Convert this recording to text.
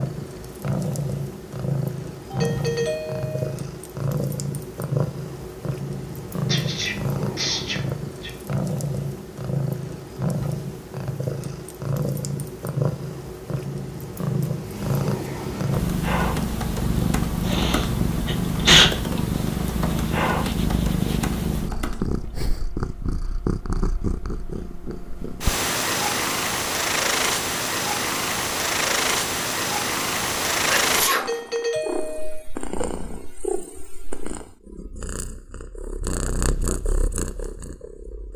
(no speech)